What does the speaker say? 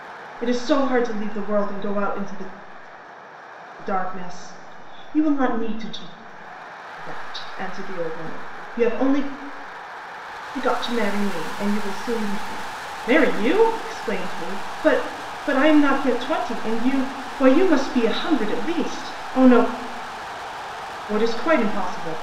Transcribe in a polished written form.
It is so hard to leave the world and go out into the darkness. You will not need to do that, answered the old woman. You have only got to marry me, and you will soon be free. Marry you? Exclaimed he. But I am not yet 20, and you, why, you must be 100 at least. Oh no, it is quite impossible.